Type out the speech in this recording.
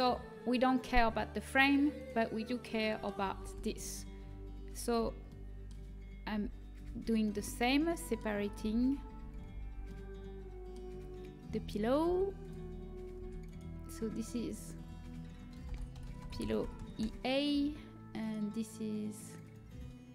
So we don't care about the frame, but we do care about this. So I'm doing the same, separating the pillow. So this is pillow EA and this is